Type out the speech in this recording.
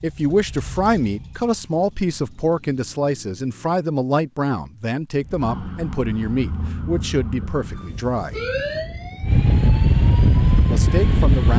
If you wish to fry meat, cut a small piece of pork into slices and fry them a light brown, then take them up and put in your meat, which should be perfectly dry. A steak from the